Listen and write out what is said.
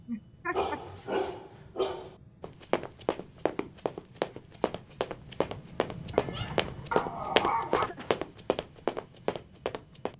(no speech)